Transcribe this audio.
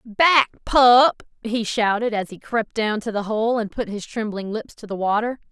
"Back, pup!" he shouted as he crept down to the hole and put his trembling lips to the water.